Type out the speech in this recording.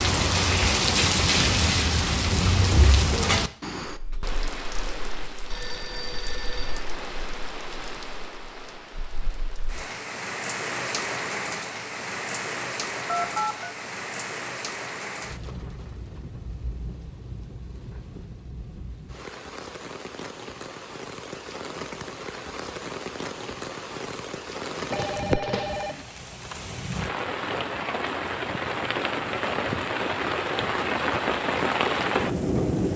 (no speech)